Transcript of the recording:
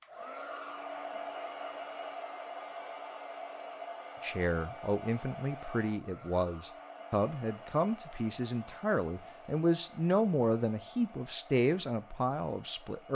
Chair. Oh, infinitely pretty it was. Tub had come to pieces entirely and was no more than a heap of staves on a pile of split